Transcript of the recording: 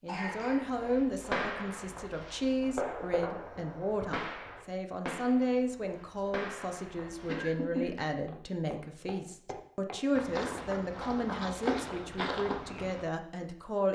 In his own home, the supper consisted of cheese, bread and water, save on Sundays when cold sausages were generally added to make a feast. Fortuitous than the common hazards which we group together and call